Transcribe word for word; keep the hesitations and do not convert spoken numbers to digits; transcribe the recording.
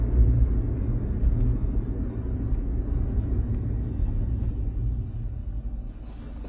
(no speech)